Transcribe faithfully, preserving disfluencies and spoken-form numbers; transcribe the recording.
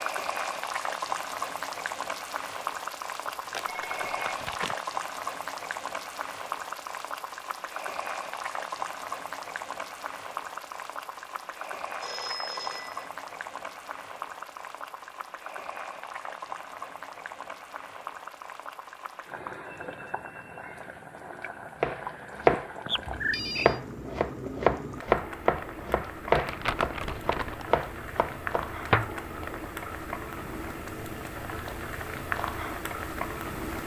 (no speech)